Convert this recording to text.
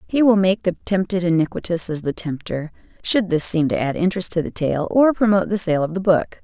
He will make the tempted iniquitous as the tempter, should this seem to add interest to the tale or promote the sale of the book.